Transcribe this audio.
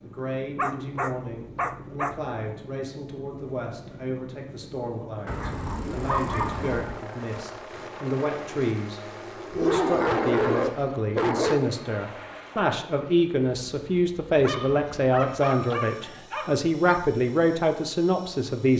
A grey, dingy morning, and the clouds, racing toward the west to overtake the storm clouds, the mountains girt with mist, and the wet trees, all struck the deacon as ugly and sinister. A flash of eagerness suffused the face of Alexey Alexandrovitch as he rapidly wrote out a synopsis of these